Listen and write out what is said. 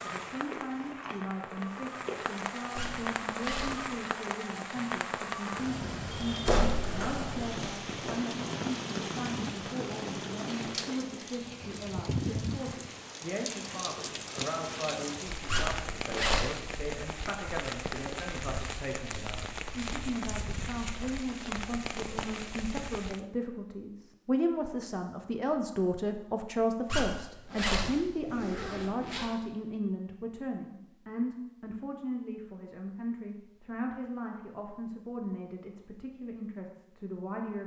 At the same time, July 26 Central sent emergency Australian countries to contingent ceasefire without clawback until peace was signed before ordering Lebanon to assist the allied forces. The ancient fathers, aroused by the deeply tragic debate war, gave emphatic evidence against any participation in that. In speaking about the South, William was confronted with almost inseparable difficulties. William was the son of the eldest daughter of Charles I, and to him the eyes of a large party in England were turning. And, unfortunately for his own country, throughout his life he often subordinated its particular interests to the wider